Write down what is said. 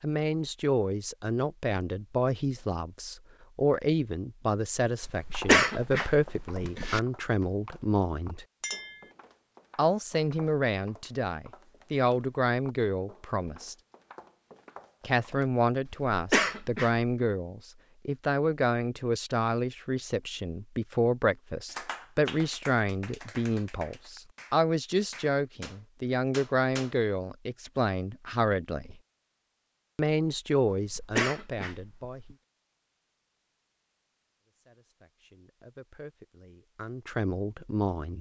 A man's joys are not bounded by his loves, or even by the satisfaction of a perfectly untrammelled mind. "I'll send him around to-day," the older Graham girl promised. Katherine wanted to ask the Graham girls if they were going to a stylish reception before breakfast, but restrained the impulse. "I was just joking," the younger Graham girl explained hurriedly. Man's joys are not bounded by the satisfaction of a perfectly untrammelled mind.